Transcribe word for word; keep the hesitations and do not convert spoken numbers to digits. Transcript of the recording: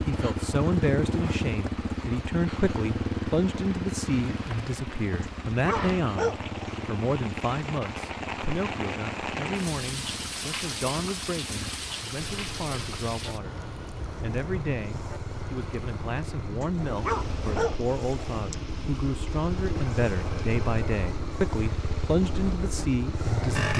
He felt so embarrassed and ashamed that he turned quickly, plunged into the sea, and disappeared. From that day on, for more than five months, Pinocchio got every morning, just as dawn was breaking, he went to the farm to draw water. And every day, he was given a glass of warm milk for his poor old father, who grew stronger and better day by day. Quickly plunged into the sea and disappeared.